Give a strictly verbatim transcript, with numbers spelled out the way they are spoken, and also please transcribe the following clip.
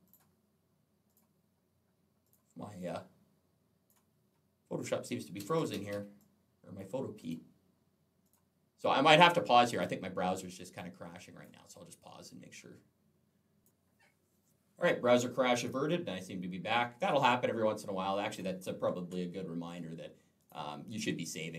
My uh, Photoshop seems to be frozen here, or my Photopea. So I might have to pause here. I think my browser's just kind of crashing right now, so I'll just pause and make sure. All right, browser crash averted, and I seem to be back. That'll happen every once in a while. Actually, that's a, probably a good reminder that um, you should be saving.